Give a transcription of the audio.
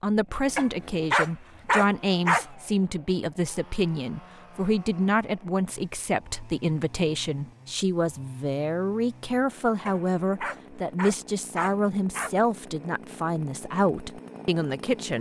On the present occasion, John Ames seemed to be of this opinion, for he did not at once accept the invitation. She was very careful, however, that Mr. Cyril himself did not find this out. In the kitchen,